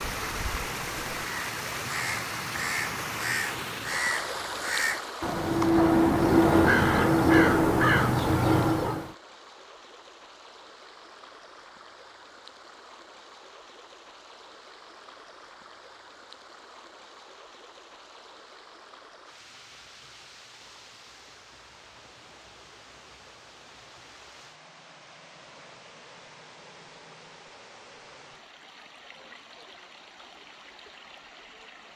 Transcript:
(no speech)